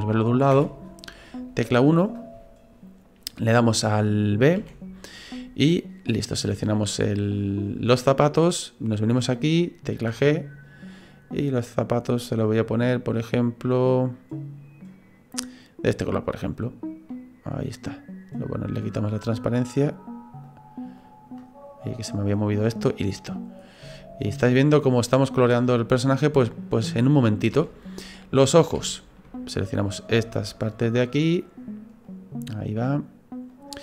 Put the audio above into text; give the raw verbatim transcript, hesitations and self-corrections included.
verlo de un lado. Tecla uno. Le damos al B. Y listo, seleccionamos el, los zapatos. Nos venimos aquí, tecla G. Y los zapatos se los voy a poner, por ejemplo, de este color, por ejemplo. Ahí está. Bueno, le quitamos la transparencia. Y que se me había movido esto y listo. Y estáis viendo cómo estamos coloreando el personaje, pues, pues en un momentito. Los ojos. Seleccionamos estas partes de aquí. Ahí va.